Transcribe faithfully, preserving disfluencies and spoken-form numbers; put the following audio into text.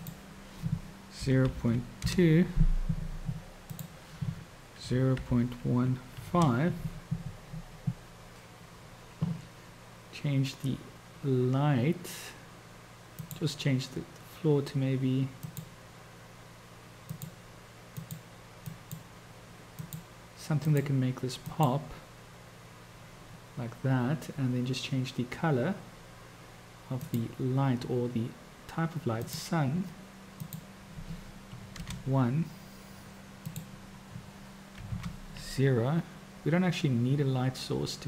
zero point two, zero point one five. Change the light, just change the floor to maybe something that can make this pop like that, and then just change the color of the light or the type of light, sun one, zero. We don't actually need a light source to